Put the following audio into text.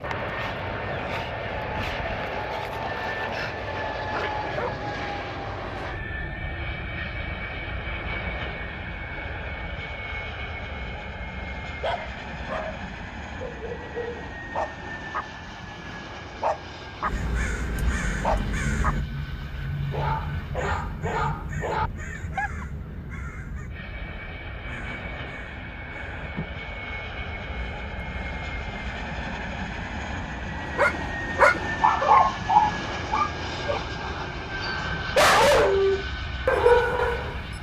(no speech)